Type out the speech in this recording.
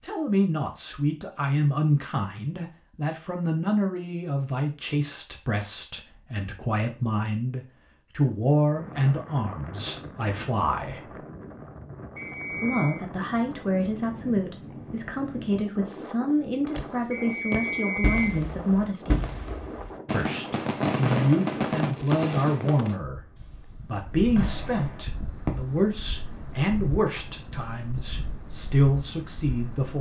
Tell me not, sweet, I am unkind, That from the nunnery of thy chaste breast and quiet mind To war and arms I fly. Love, at the height where it is absolute, is complicated with some indescribably celestial blindness of modesty. First, youth and blood are warmer, but being spent, the worse and worst times still succeed the former.